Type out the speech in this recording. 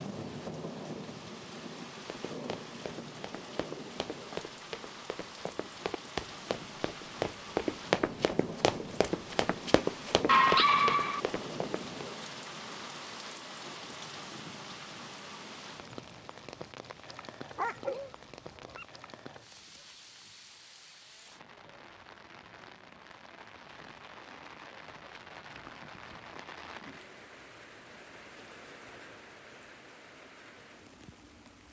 (no speech)